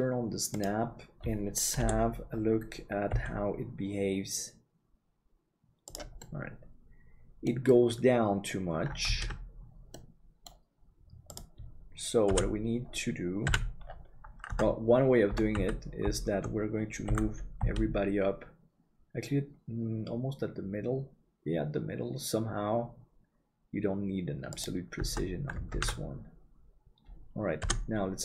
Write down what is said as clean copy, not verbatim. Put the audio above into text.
turn on the snap and let's have a look at how it behaves. All right, it goes down too much. So what we need to do, well, one way of doing it is that we're going to move everybody up, actually almost at the middle. Yeah, at the middle somehow. You don't need an absolute precision on this one. All right, now let's